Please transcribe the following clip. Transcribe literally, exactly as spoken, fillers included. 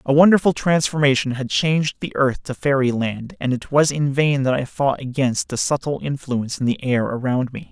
A wonderful transformation had changed the earth to fairyland, and it was in vain that I fought against the subtle influence in the air around me.